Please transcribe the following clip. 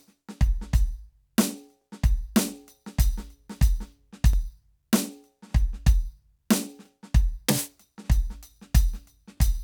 (no speech)